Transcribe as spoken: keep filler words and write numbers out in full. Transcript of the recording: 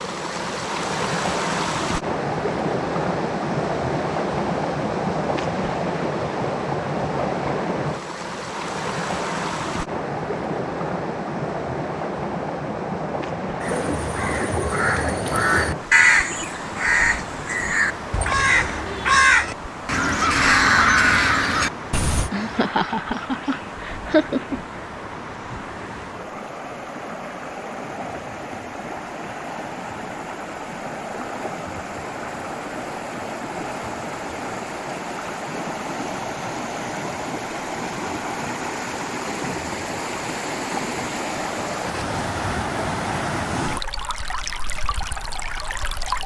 (no speech)